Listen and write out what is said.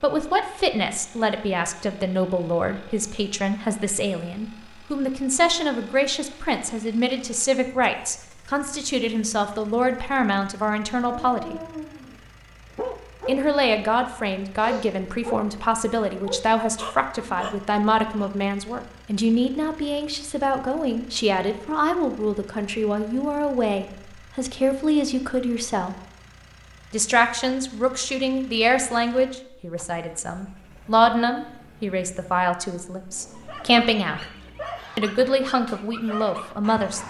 But with what fitness, let it be asked of the noble lord, his patron, has this alien, whom the concession of a gracious prince has admitted to civic rights, constituted himself the lord paramount of our internal polity? In her lay a God-framed, God-given, preformed possibility which thou hast fructified with thy modicum of man's work. And you need not be anxious about going, she added, for I will rule the country while you are away, as carefully as you could yourself. Distractions, rook shooting, the Erse language, he recited some. Laudanum, he raised the phial to his lips. Camping out. And a goodly hunk of wheaten loaf, a mother's.